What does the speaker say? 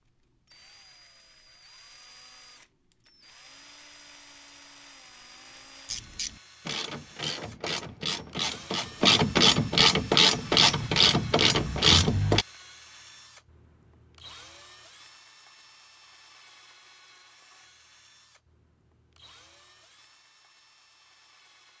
(no speech)